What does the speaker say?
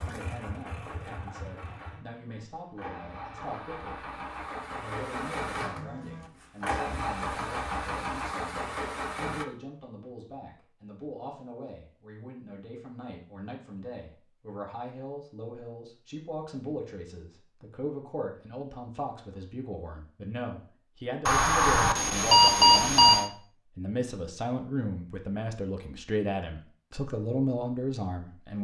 I had enough and said, now you may stop a little while, stop quickly. Grinding, and the really jumped on the bull's back, and the bull off and away, where you wouldn't know day from night or night from day, over high hills, low hills, sheep walks and bullock traces, the Cove of Court, and old Tom Fox with his bugle horn. But no, he had to open the door and walk up the long aisle in the midst of a silent room with the master looking straight at him. Took the little mill under his arm and